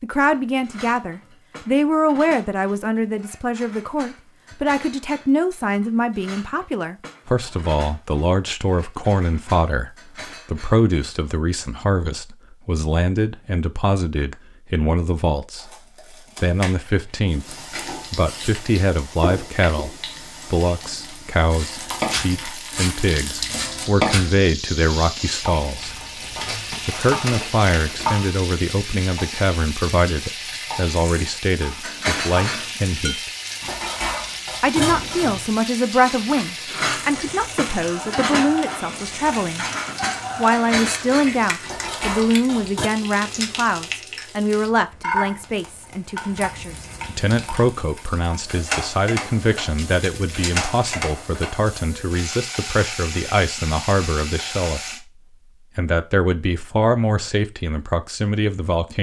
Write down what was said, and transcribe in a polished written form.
The crowd began to gather. They were aware that I was under the displeasure of the court, but I could detect no signs of my being unpopular. First of all, the large store of corn and fodder, the produce of the recent harvest, was landed and deposited in one of the vaults. Then on the 15th, about 50 head of live cattle, bullocks, cows, sheep, and pigs were conveyed to their rocky stalls. The curtain of fire extended over the opening of the cavern provided, as already stated, with light and heat. I did not feel so much as a breath of wind, and could not suppose that the balloon itself was traveling. While I was still in doubt, the balloon was again wrapped in clouds, and we were left to blank space and to conjectures. Lieutenant Procope pronounced his decided conviction that it would be impossible for the tartan to resist the pressure of the ice in the harbor of the Shelif, and that there would be far more safety in the proximity of the volcano